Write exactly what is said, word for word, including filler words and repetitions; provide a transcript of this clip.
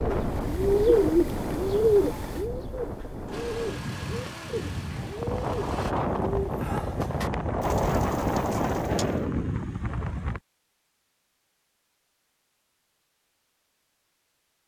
(no speech)